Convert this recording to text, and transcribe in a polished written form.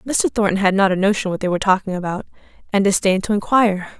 Mr. Thornton had not a notion what they were talking about, and disdained to inquire.